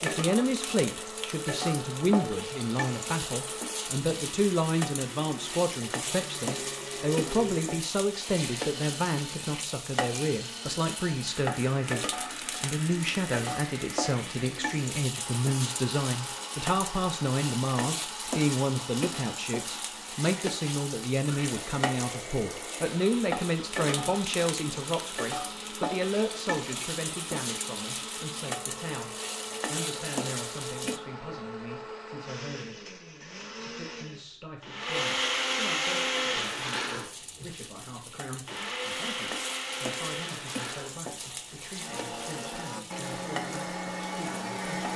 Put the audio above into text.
If the enemy's fleet should be seen to windward in line of battle, and that the two lines and advanced squadron could fetch them, they will probably be so extended that their van could not succour their rear. A slight breeze stirred the ivy, and a new shadow added itself to the extreme edge of the moon's design. At 9:30 the Mars, being one of the lookout ships, made the signal that the enemy were coming out of port. At noon they commenced throwing bombshells into Roxbury, but the alert soldiers prevented damage from them and saved the town. I understand there is something that's been puzzling me since I heard of it. Subscriptions stifled fear. Richer by £0.50. Thank you. So £5 so much. The treatment of £10.